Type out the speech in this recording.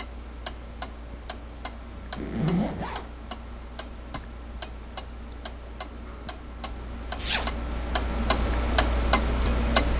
(no speech)